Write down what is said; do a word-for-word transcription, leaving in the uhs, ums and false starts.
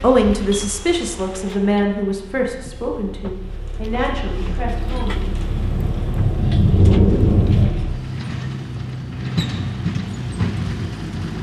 owing to the suspicious looks of the man who was first spoken to. I naturally pressed home.